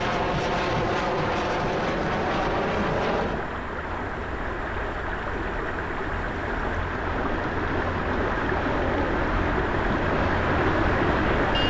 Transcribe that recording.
(no speech)